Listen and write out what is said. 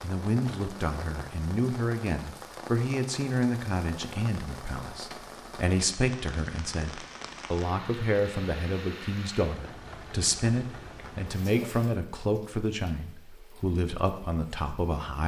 And the wind looked on her and knew her again, for he had seen her in the cottage and in the palace. And he spake to her and said, A lock of hair from the head of a king's daughter, to spin it, and to make from it a cloak for the giant, who lived up on the top of a high